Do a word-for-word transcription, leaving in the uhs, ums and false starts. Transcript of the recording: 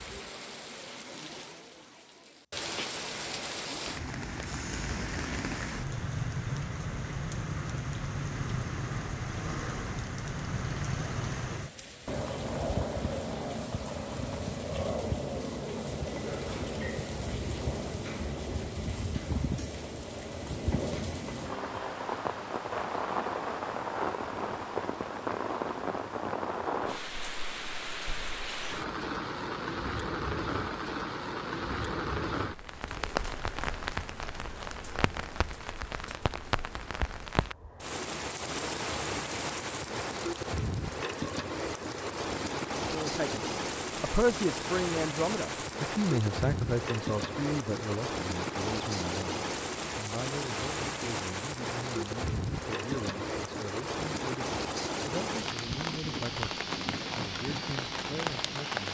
Perseus freeing Andromeda. A few may have sacrificed themselves freely, but reluctantly for those whom they loved. And by their resultant favor, you, the enemy, leave the people dearly in starvation or defeat. Without this, you would be eliminated by torture. O weird king, play and smirk at me